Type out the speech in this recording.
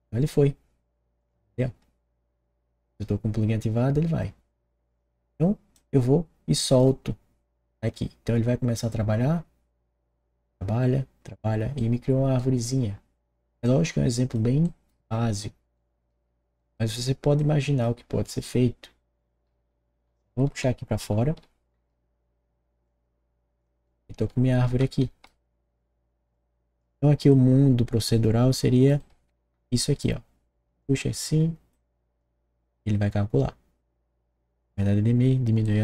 Então ele foi. Entendeu? Se eu estou com o plugin ativado, ele vai. Então eu vou e solto aqui. Então ele vai começar a trabalhar. Trabalha e me criou uma árvorezinha. É lógico que é um exemplo bem básico. Mas você pode imaginar o que pode ser feito. Vou puxar aqui para fora. Estou com minha árvore aqui. Então aqui o mundo procedural seria isso aqui, ó. Puxa assim. Ele vai calcular. Na verdade, diminui